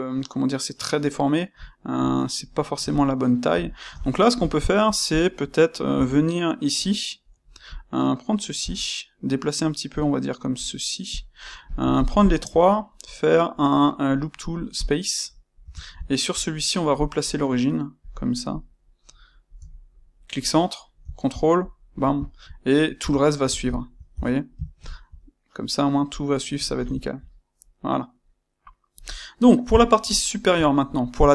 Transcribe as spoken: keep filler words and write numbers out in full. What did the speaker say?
euh, comment dire, c'est très déformé, euh, c'est pas forcément la bonne taille. Donc là, ce qu'on peut faire, c'est peut-être euh, venir ici, euh, prendre ceci, déplacer un petit peu, on va dire comme ceci, euh, prendre les trois, faire un, un loop tool space, et sur celui-ci, on va replacer l'origine, comme ça. Clic centre, contrôle, bam, et tout le reste va suivre, vous voyez? Comme ça, au moins, tout va suivre, ça va être nickel. Voilà. Donc, pour la partie supérieure maintenant, pour la